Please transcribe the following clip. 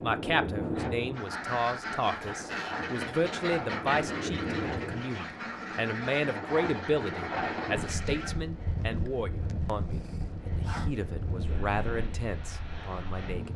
My captor, whose name was Tarkus, was virtually the vice chieftain of the community, and a man of great ability as a statesman and warrior on me, and the heat of it was rather intense upon my naked